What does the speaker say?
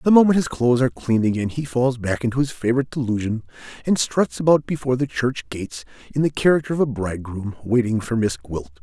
The moment his clothes are cleaned again, he falls back into his favorite delusion and struts about before the church gates in the character of a bridegroom waiting for Miss Gwilt.